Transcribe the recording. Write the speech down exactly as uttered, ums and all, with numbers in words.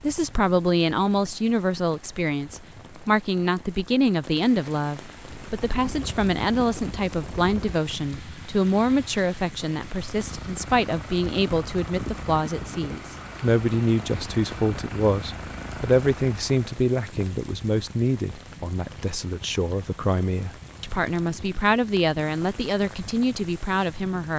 This is probably an almost universal experience, marking not the beginning of the end of love, but the passage from an adolescent type of blind devotion to a more mature affection that persists in spite of being able to admit the flaws it sees. Nobody knew just whose fault it was, but everything seemed to be lacking that was most needed on that desolate shore of the Crimea. Each partner must be proud of the other and let the other continue to be proud of him or her.